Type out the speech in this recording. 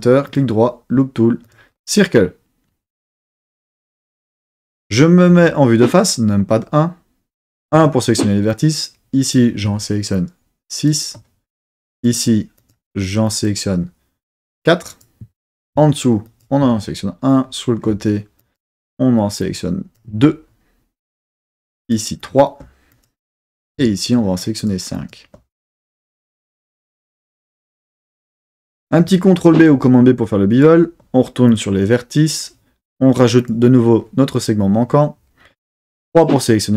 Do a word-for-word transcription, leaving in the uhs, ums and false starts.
clic droit, loop tool, circle. Je me mets en vue de face, numpad un, un pour sélectionner les vertices, ici j'en sélectionne six, ici j'en sélectionne quatre, en dessous on en sélectionne un, sur le côté on en sélectionne deux, ici trois, et ici on va en sélectionner cinq. Un petit contrôle B ou commande B pour faire le bevel, on retourne sur les vertices, on rajoute de nouveau notre segment manquant, trois pour sélectionner